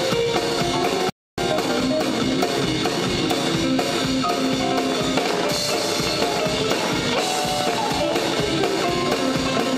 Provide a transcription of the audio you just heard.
(no speech)